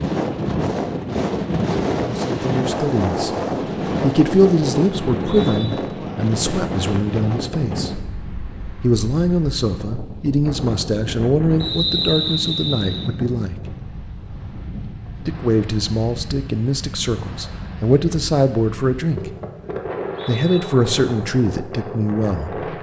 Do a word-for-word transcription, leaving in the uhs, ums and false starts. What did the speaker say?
Concentrate your studies. He could feel that his lips were quivering and the sweat was running down his face. He was lying on the sofa, eating his mustache and wondering what the darkness of the night would be like. Dick waved his maul stick in mystic circles and went to the sideboard for a drink. They headed for a certain tree that Dick knew well.